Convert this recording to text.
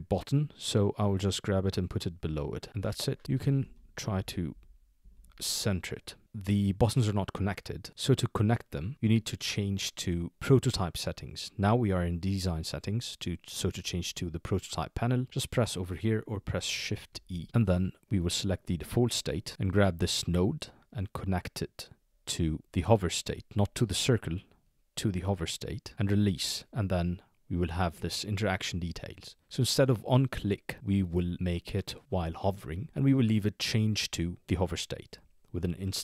button, so I will just grab it and put it below it, and that's it. You can try to center it. The buttons are not connected, so to connect them, you need to change to prototype settings. Now we are in design settings, so to change to the prototype panel, just press over here or press Shift E, and then we will select the default state and grab this node and connect it to the hover state, not to the circle, to the hover state, and release, and then we will have this interaction details. So instead of on click, we will make it while hovering, and we will leave it change to the hover state with an